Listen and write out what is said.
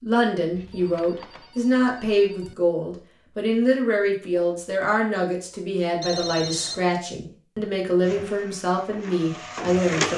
"London," he wrote, "is not paved with gold, but in literary fields there are nuggets to be had by the lightest scratching, and to make a living for himself and me I learned from